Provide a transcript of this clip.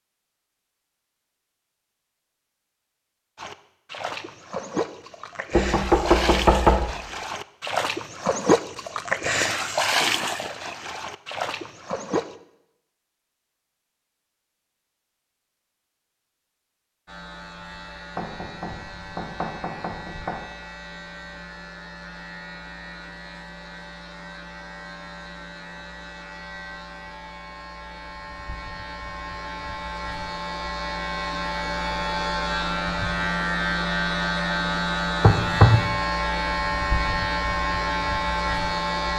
(no speech)